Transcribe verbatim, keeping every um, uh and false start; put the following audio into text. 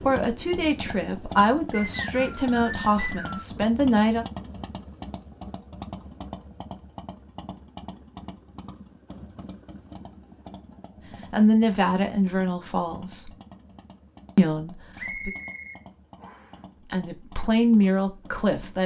For a two-day trip, I would go straight to Mount Hoffman, spend the night on and the Nevada and Vernal Falls. And a plain mural cliff that